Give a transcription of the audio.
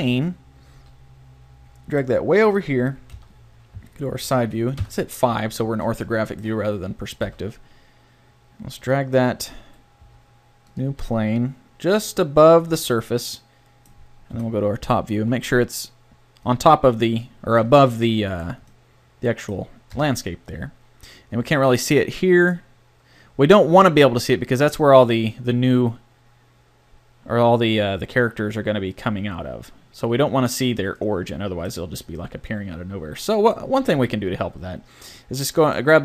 plane. Drag that way over here. Go to our side view. It's at 5, so we're in orthographic view rather than perspective. Let's drag that new plane just above the surface. And then we'll go to our top view and make sure it's on top of the, or above the actual landscape there. And we can't really see it here. We don't want to be able to see it because that's where all the new, or all the characters are going to be coming out of. So we don't want to see their origin, otherwise they'll just be like appearing out of nowhere. So one thing we can do to help with that is just go grab